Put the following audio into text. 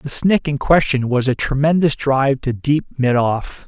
The SNCC in question was a tremendous drive to deep mid-off.